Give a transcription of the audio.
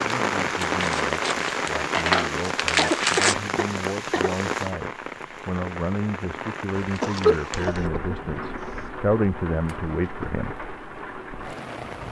when a running, gesticulating figure appeared in the distance, shouting to them to wait for him.